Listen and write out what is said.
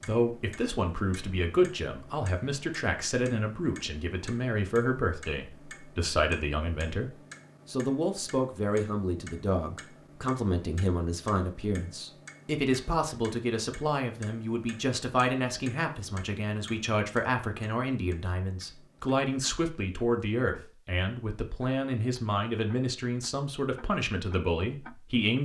Though, if this one proves to be a good gem, I'll have Mr. Track set it in a brooch and give it to Mary for her birthday, decided the young inventor. So the wolf spoke very humbly to the dog, complimenting him on his fine appearance. If it is possible to get a supply of them, you would be justified in asking half as much again as we charge for African or Indian diamonds. Gliding swiftly toward the earth, and with the plan in his mind of administering some sort of punishment to the bully, he aimed